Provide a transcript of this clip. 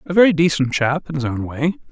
A very decent chap in his own way.